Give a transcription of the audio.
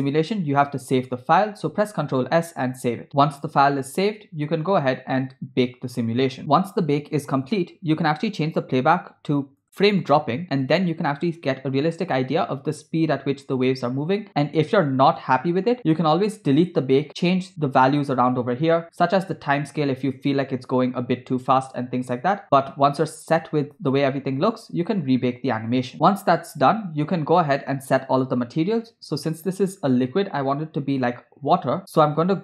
simulation, you have to save the file. So press Ctrl S and save it. Once the file is saved, you can go ahead and bake the simulation. Once the bake is complete, you can actually change the playback to frame dropping, and then you can actually get a realistic idea of the speed at which the waves are moving. And if you're not happy with it, you can always delete the bake, change the values around over here, such as the time scale if you feel like it's going a bit too fast and things like that. But once you're set with the way everything looks, you can rebake the animation. Once that's done, you can go ahead and set all of the materials. So since this is a liquid, I want it to be like water. So I'm going to